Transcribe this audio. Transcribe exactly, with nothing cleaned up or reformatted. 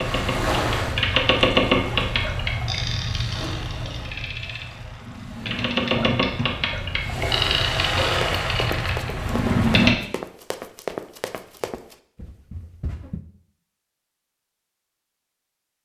(no speech)